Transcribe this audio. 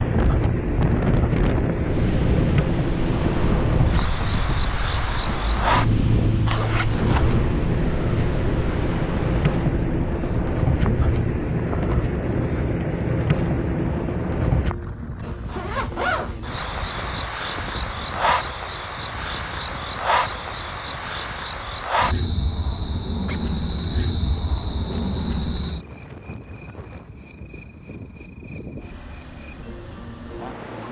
(no speech)